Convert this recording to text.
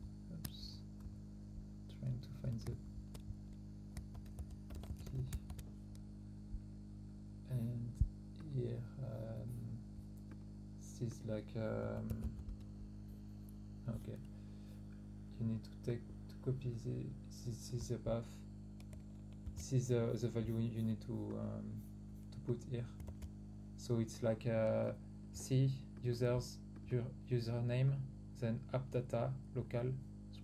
Oops. Trying to find the key. And here this is like okay. You need to copy this is the path. This is the value you need to put here. So it's like C users your username, then app data local